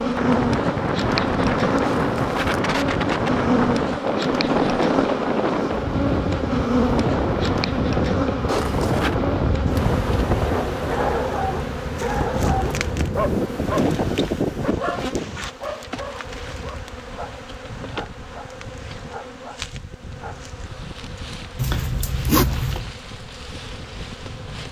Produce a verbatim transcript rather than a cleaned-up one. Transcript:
(no speech)